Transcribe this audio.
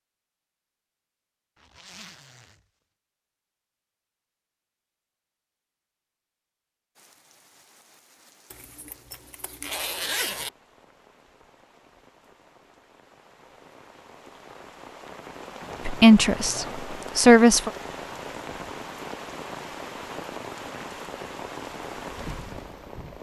Interest. Service for